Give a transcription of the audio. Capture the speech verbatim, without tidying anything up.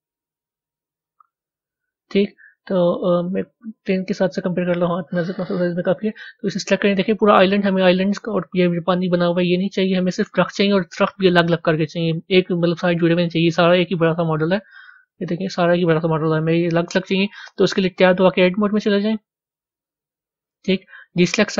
ठीक, तो आ, मैं ट्रेन के साथ से कंपेयर कर रहा हूँ, नजर का साइज में काफी है। तो इसे सिलेक्ट करें, देखिए पूरा आइलैंड, हमें आइलैंड्स का और ये पानी बना हुआ है ये नहीं चाहिए, हमें सिर्फ ट्रक चाहिए और ट्रक भी अलग अलग करके चाहिए, एक मतलब सारे जुड़े हुए चाहिए, सारा एक ही बड़ा सा मॉडल है। ये देखिए सारा एक ही बड़ा सा मॉडल है, हमें ये अलग अलग चाहिए। तो उसके लिए टैब दबा के एड मोड में चले जाएं। ठीक, डिसलेक्ट